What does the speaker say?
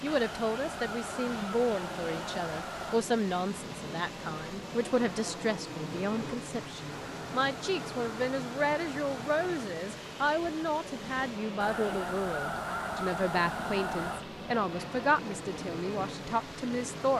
You would have told us that we seemed born for each other, or some nonsense of that kind, which would have distressed me beyond conception. My cheeks would have been as red as your roses. I would not have had you by for the world. Of her back acquaintance, and almost forgot Mr. Tilney while she talked to Miss Thorpe.